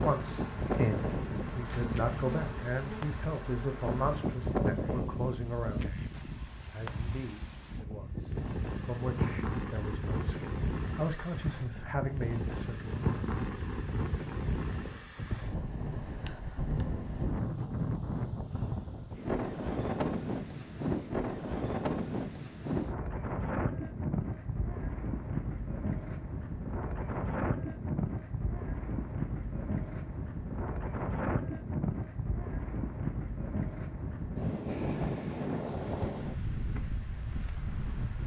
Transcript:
once, and he could not go back, and he felt as if a monstrous net were closing around him, as indeed it was, from which there was no escape. I was conscious of having made certain